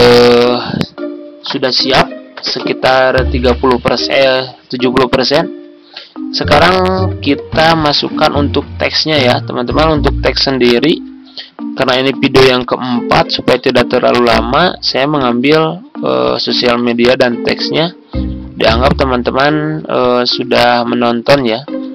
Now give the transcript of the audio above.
sudah siap sekitar 70%. Sekarang kita masukkan untuk teksnya ya teman-teman. Untuk teks sendiri, karena ini video yang keempat, supaya tidak terlalu lama, saya mengambil sosial media dan teksnya. Dianggap teman-teman sudah menonton ya.